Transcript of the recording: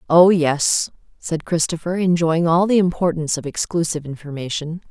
"Oh, yes," said Christopher, enjoying all the importance of exclusive information.